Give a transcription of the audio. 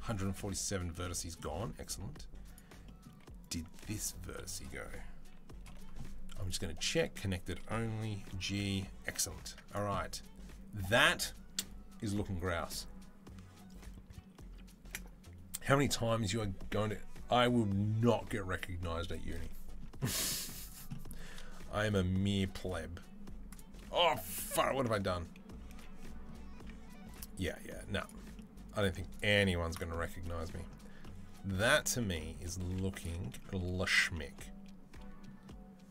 147 vertices gone. Excellent. Did this vertice go? I'm just going to check. Connected only. G. Excellent. All right. That is looking grouse. How many times you are going to... I will not get recognized at uni. I am a mere pleb. Oh, fuck. What have I done? Yeah. No. I don't think anyone's going to recognize me. That, to me, is looking lashmick.